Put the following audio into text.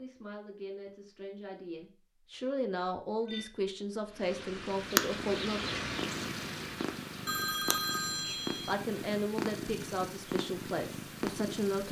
He smiled again at a strange idea. Surely now all these questions of taste and comfort are felt not like an animal that picks out a special place for such a